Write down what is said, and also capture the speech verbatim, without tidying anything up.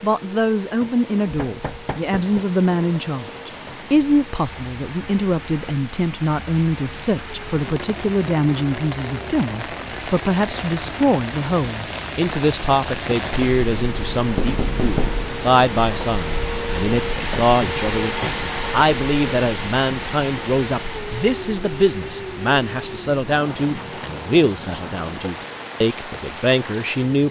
But those open inner doors, the absence of the man in charge, isn't it possible that we interrupted an attempt not only to search for the particular damaging pieces of film, but perhaps to destroy the whole? Into this topic they peered as into some deep pool, side by side, and in it they saw each other again. I believe that as mankind grows up, this is the business man has to settle down to, and will settle down to. Take the big banker she knew